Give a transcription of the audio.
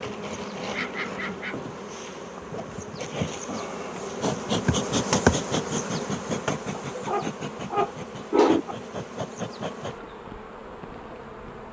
(no speech)